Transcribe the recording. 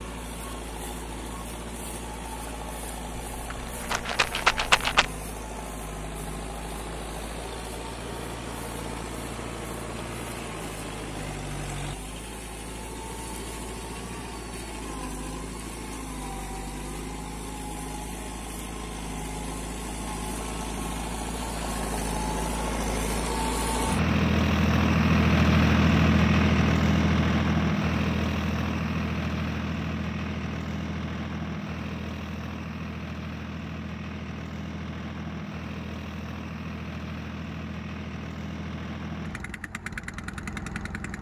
(no speech)